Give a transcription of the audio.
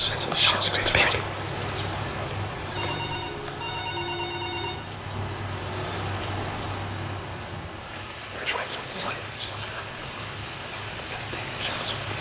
(no speech)